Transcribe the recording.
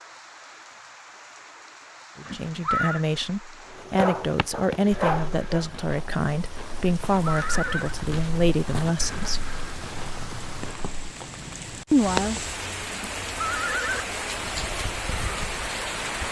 Changing to animation, anecdotes, or anything of that desultory kind being far more acceptable to the young lady than lessons. Meanwhile,